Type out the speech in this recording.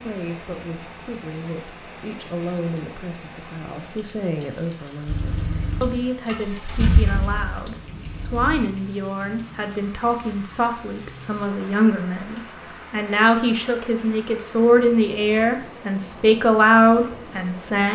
brave, but with quivering lips, each alone in the press of the crowd, who sang it over and over. These had been speaking aloud. Swinenbjorn had been talking softly to some of the younger men, and now he shook his naked sword in the air and spake aloud and sang.